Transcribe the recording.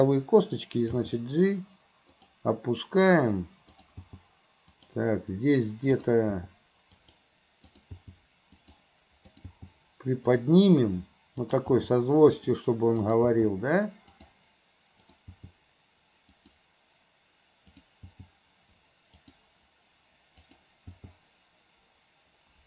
косточки, и значит G опускаем. Так, здесь где-то приподнимем, ну такой со злостью, чтобы он говорил, да?